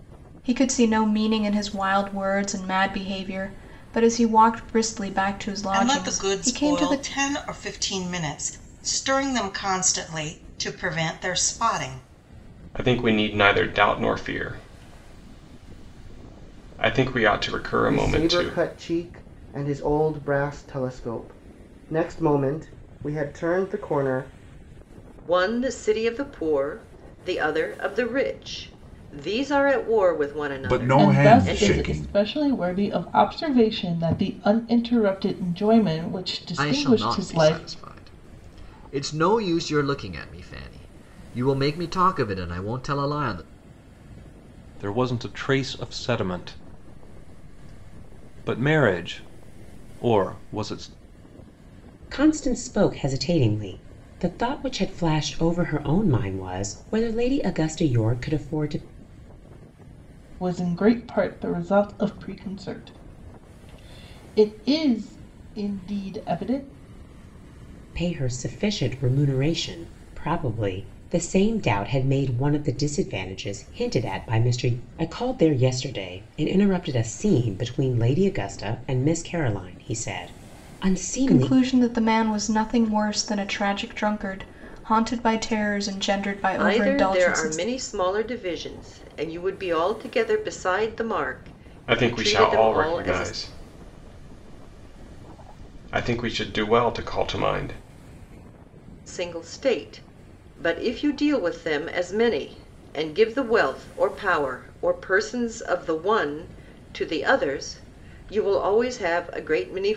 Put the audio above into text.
He could see no meaning in his wild words and mad behavior, but as he walked briskly back to his lodgings, and let the goods boil 10 or 15 minutes, stirring them constantly to prevent their spotting. I think we need neither doubt nor fear. I think we ought to recur a moment to his saber-cut cheek and his old brass telescope. Next moment, we had turned the corner. One the city of the poor, the other of the rich. These are at war with one another. But no hands are shaking. It is especially worthy of observation that the uninterrupted enjoyment which distinguished his life... satisfied. It's no use your looking at me, Fanny. You will make me talk of it, and I won't tell a lie on it. There wasn't a trace of sediment. But marriage, or was it... Constance spoke hesitatingly. The thought which had flashed over her own mind was whether Lady Augusta York could afford to... was in great part the result of preconcert. It is, indeed, evident... pay her sufficient remuneration. Probably, the same doubt had made one of the disadvantages hinted at by Mr. I called there yesterday and interrupted a scene between Lady Augusta and Miss Caroline, he said. Unseemly... Conclusion that the man was nothing worse than a tragic drunkard, haunted by terrors engendered by overindulgence. Either there are many smaller divisions, and you would be altogether beside the mark. I think we shall all recognize. I think we should do well to call to mind. Single state. But if you deal with them as many, and give the wealth or power or persons of the one to the others, you will always have a great many